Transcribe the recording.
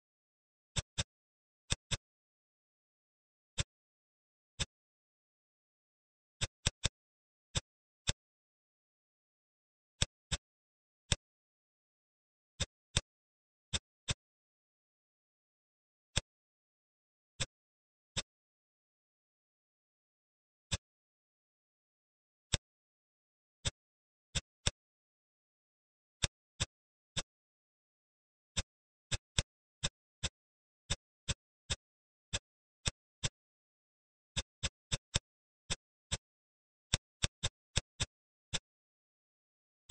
(no speech)